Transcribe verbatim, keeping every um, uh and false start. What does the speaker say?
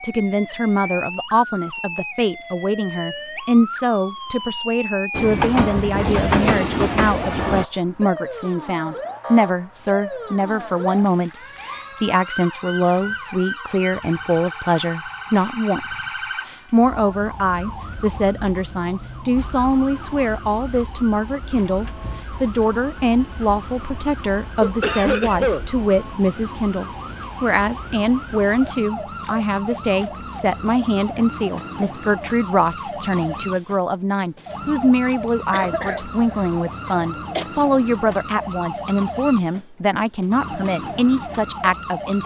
to convince her mother of the awfulness of the fate awaiting her, and so to persuade her to abandon the idea of marriage was out of the question, Margaret soon found. Never, sir, never for one moment. The accents were low, sweet, clear, and full of pleasure. Not once. Moreover, I, the said undersigned, do solemnly swear all this to Margaret Kendall, the daughter and lawful protector of the said wife, to wit, Missus Kendall. Whereas and whereunto I have this day set my hand and seal. Miss Gertrude Ross, turning to a girl of nine, whose merry blue eyes were twinkling with fun, follow your brother at once and inform him that I cannot permit any such act of insolence